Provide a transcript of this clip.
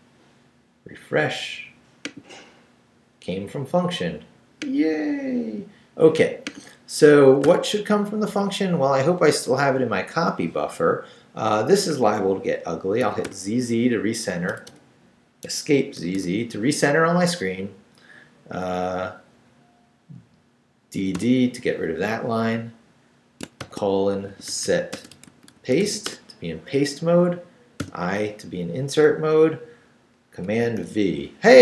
Refresh. Came from function. Yay! Okay, so what should come from the function? Well, I hope I still have it in my copy buffer. This is liable to get ugly. I'll hit ZZ to recenter. Escape ZZ to recenter on my screen. DD to get rid of that line. Colon set paste to be in paste mode. I to be in insert mode. Command V. Hey!